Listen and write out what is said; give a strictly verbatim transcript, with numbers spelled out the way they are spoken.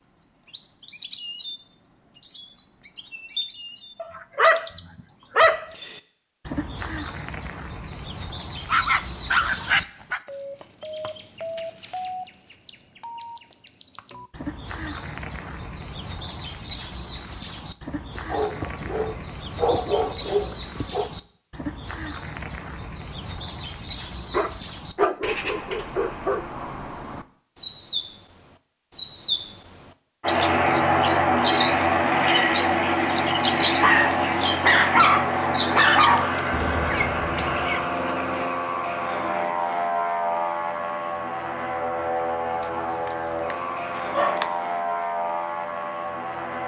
(no speech)